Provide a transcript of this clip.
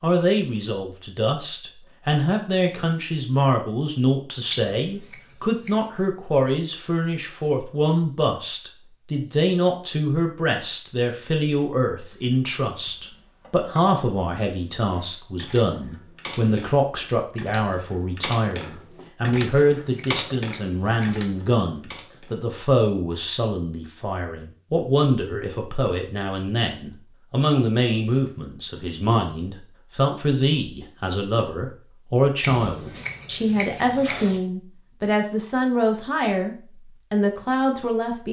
Are they resolved to dust? And have their country's marbles nought to say? Could not her quarries furnish forth one bust, Did they not to her breast their filial earth intrust? But half of our heavy task was done, when the clock struck the hour for retiring, and we heard the distant and random gun that the foe was sullenly firing. What wonder if a poet now and then, among the many movements of his mind, felt for thee as a lover or a child she had ever seen? But as the sun rose higher, and the clouds were left